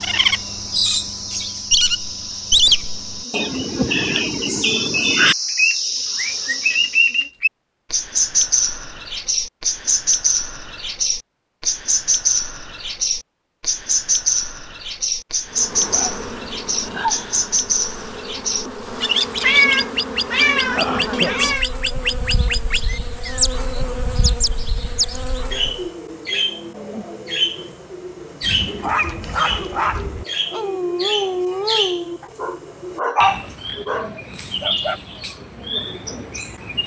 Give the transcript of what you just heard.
(no speech)